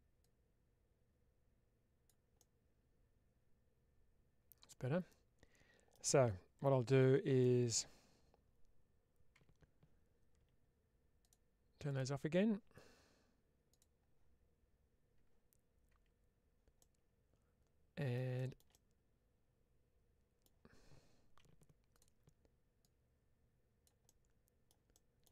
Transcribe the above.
It's better. So what I'll do is turn those off again. And